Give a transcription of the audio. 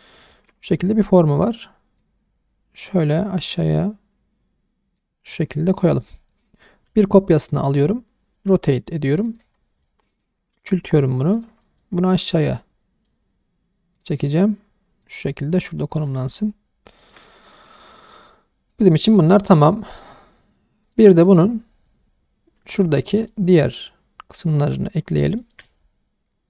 Bu şekilde bir formu var. Şöyle aşağıya şu şekilde koyalım. Bir kopyasını alıyorum. Rotate ediyorum. Küçültüyorum bunu. Bunu aşağıya çekeceğim. Şu şekilde şurada konumlansın. Bizim için bunlar tamam. Bir de bunun şuradaki diğer kısımlarını ekleyelim.